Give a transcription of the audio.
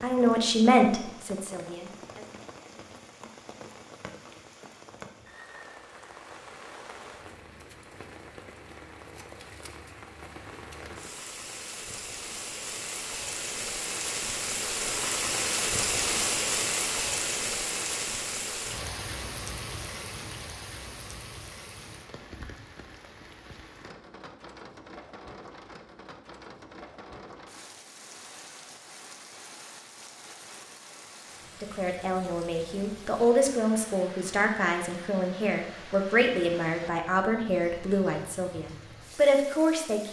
I don't know what she meant, said Sylvia. Declared Eleanor Mayhew, the oldest girl in school whose dark eyes and curling hair were greatly admired by auburn-haired, blue-eyed Sylvia. But of course they